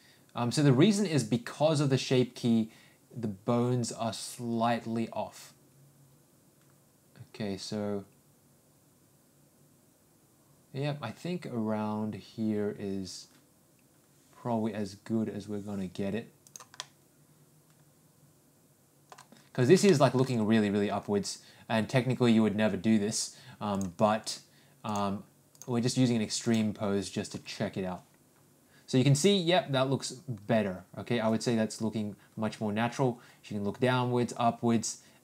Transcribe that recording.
So the reason is because of the shape key, the bones are slightly off. Okay, so yeah, I think around here is probably as good as we're gonna get it. Because this is like looking really, really upwards, and technically you would never do this, but we're just using an extreme pose just to check it out. So you can see, yep, that looks better. Okay, I would say that's looking much more natural. You can look downwards, upwards,